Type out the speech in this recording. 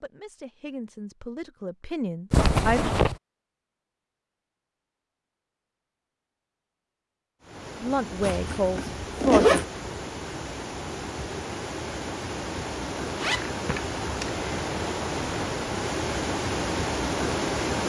But Mr. Higginson's political opinions, blunt way called fraudulent.